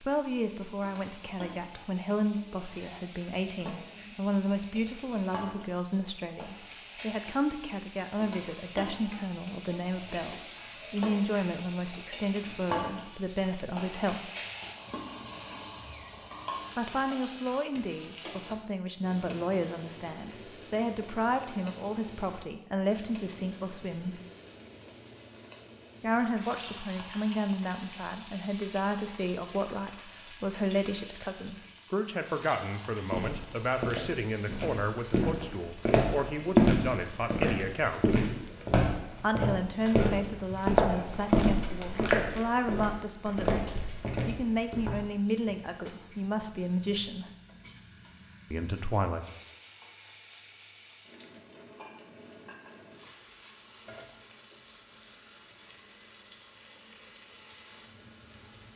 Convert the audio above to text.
12 years before I went to Kattegat, when Helen Bossier had been 18 and one of the most beautiful and lovable girls in Australia, there had come to Kattegat on a visit a dashing colonel of the name of Bell, in the enjoyment of a most extended furlough for the benefit of his health. By finding a flaw in deeds, or something which none but lawyers understand, they had deprived him of all his property and left him to sink or swim. Gowran had watched the pony coming down the mountainside and had desired to see of what right was her ladyship's cousin. Scrooge had forgotten, for the moment, about her sitting in the corner with the footstool, or he wouldn't have done it on any account. Aunt Helen turned the face of the large man flat against the wall, while I remarked despondently, "You can make me only middling ugly. You must be a magician." Into twilight.